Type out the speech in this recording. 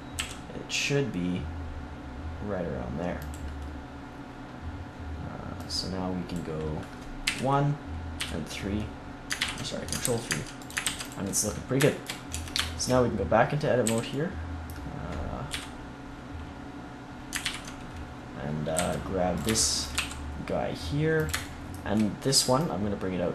It should be right around there. So now we can go 1 and 3. I'm sorry, Control 3, and it's looking pretty good. So now we can go back into edit mode here, and grab this guy here, and this one I'm going to bring it out